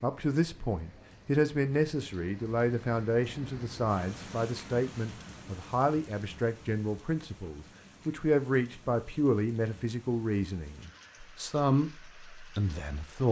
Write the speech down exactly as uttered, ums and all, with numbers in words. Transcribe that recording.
Up to this point it has been necessary to lay the foundations of the science by the statement of highly abstract general principles which we have reached by purely metaphysical reasoning. Some, and then thought.